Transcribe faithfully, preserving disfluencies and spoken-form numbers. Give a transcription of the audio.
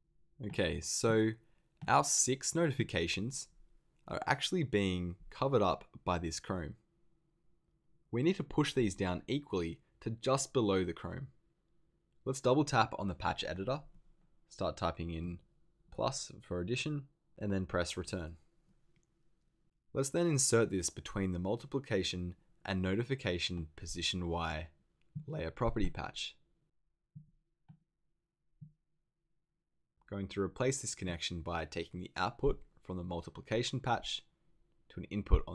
Okay, so our six notifications are actually being covered up by this Chrome. We need to push these down equally to just below the Chrome. Let's double tap on the patch editor, start typing in plus for addition, and then press return. Let's then insert this between the multiplication and notification position Y layer property patch. Going to replace this connection by taking the output from the multiplication patch to an input on